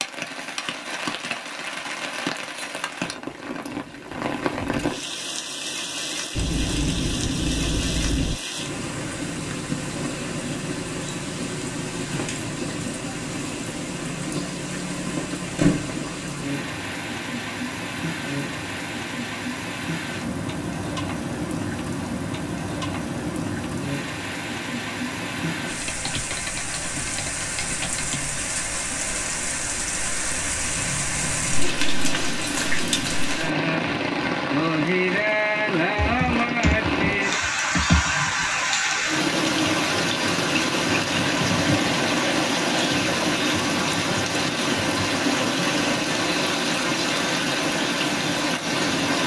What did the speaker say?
(no speech)